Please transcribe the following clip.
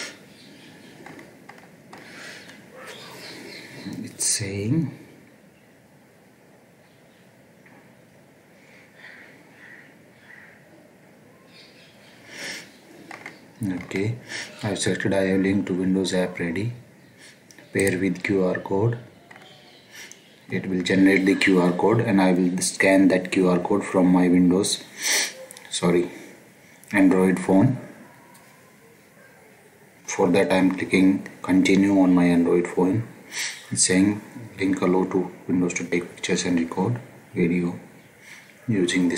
It's saying okay, I have selected I have linked to Windows app ready. Pair with QR code. It will generate the QR code and I will scan that QR code from my Android phone. For that I am clicking continue on my Android phone. It's saying link allow to Windows to take pictures and record video using this